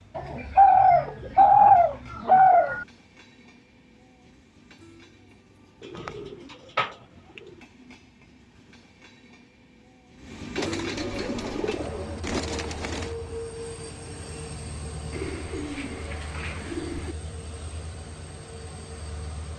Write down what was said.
(no speech)